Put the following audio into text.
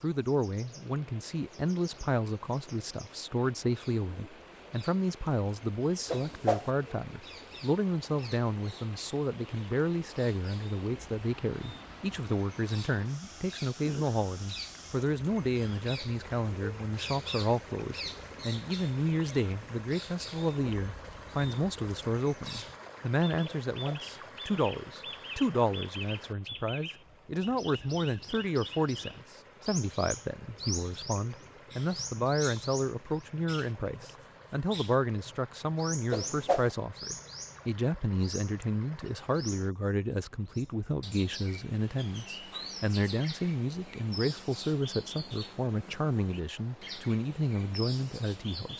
Through the doorway, one can see endless piles of costly stuff stored safely away, and from these piles the boys select the required fabric, loading themselves down with them so that they can barely stagger under the weights that they carry. Each of the workers, in turn, takes an occasional holiday, for there is no day in the Japanese calendar when the shops are all closed, and even New Year's Day, the great festival of the year, finds most of the stores open. The man answers at once, $2. $2, you answer in surprise. It is not worth more than 30 or 40 cents. 75 then, he will respond, and thus the buyer and seller approach nearer in price, until the bargain is struck somewhere near the first price offered. A Japanese entertainment is hardly regarded as complete without geishas in attendance, and their dancing, music, and graceful service at supper form a charming addition to an evening of enjoyment at a tea house.